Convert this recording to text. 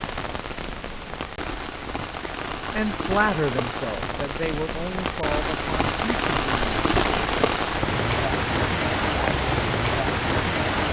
and flatter themselves that they will only fall upon future generations.